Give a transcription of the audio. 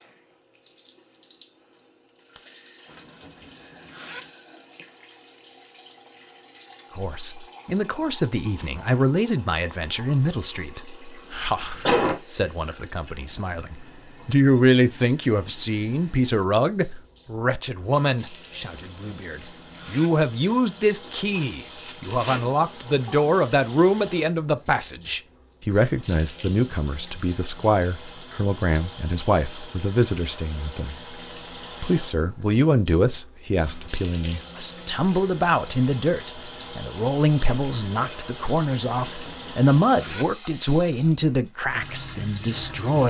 In the course of the evening, I related my adventure in Middle Street. "Ha!" said one of the company, smiling. "Do you really think you have seen Peter Rugg?" "Wretched woman," shouted Bluebeard, "you have used this key. You have unlocked the door of that room at the end of the passage." He recognized the newcomers to be the squire, Colonel Graham, and his wife, with a visitor staying with them. "Please, sir, will you undo us?" he asked appealingly. I was tumbled about in the dirt, and the rolling pebbles knocked the corners off, and the mud worked its way into the cracks and destroyed